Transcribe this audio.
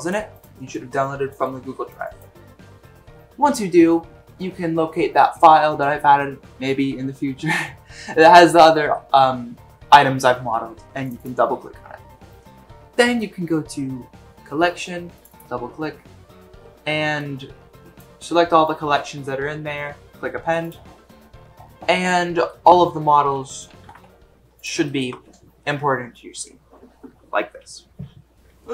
in it, you should have downloaded from the Google Drive. Once you do, you can locate that file that I've added maybe in the future that has the other items I've modeled, and you can double click on it. Then you can go to collection, double click, and select all the collections that are in there, click append, and all of the models should be imported into your scene, like this.